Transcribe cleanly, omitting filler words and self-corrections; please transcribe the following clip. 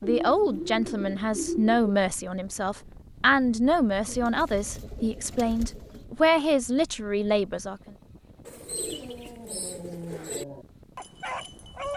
The old gentleman has no mercy on himself, and no mercy on others, he explained, where his literary labours are concerned.